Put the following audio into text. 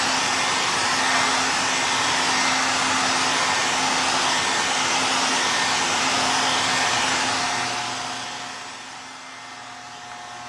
(no speech)